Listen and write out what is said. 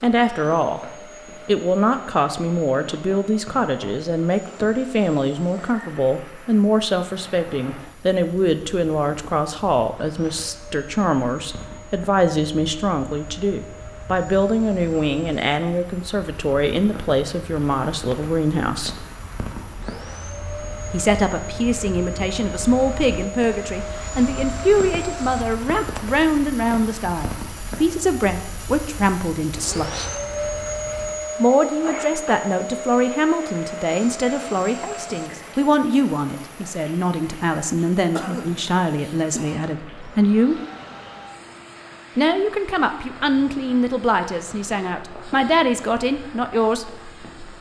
And after all, it will not cost me more to build these cottages and make 30 families more comfortable and more self-respecting than it would to enlarge Cross Hall, as Mr. Chalmers advises me strongly to do, by building a new wing and adding a conservatory in the place of your modest little greenhouse. He set up a piercing imitation of a small pig in purgatory, and the infuriated mother ramped round and round the stile. Pieces of bread were trampled into slush. Maud, you addressed that note to Florrie Hamilton today instead of Florrie Hastings. We want you on it, he said, nodding to Alison, and then, looking shyly at Leslie, added, And you? Now you can come up, you unclean little blighters, he sang out. My daddy's got in, not yours.